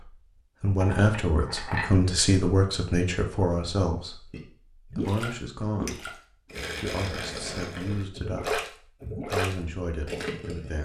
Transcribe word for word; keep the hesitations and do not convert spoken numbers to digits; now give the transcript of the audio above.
And when afterwards we come to see the works of nature for ourselves, the varnish is gone. The artists have used it up. I have enjoyed it in advance.